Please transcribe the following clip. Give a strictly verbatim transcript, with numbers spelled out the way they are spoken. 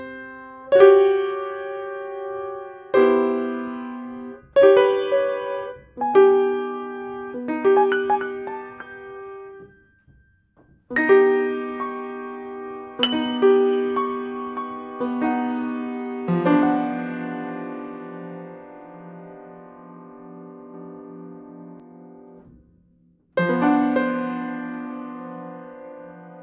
(no speech)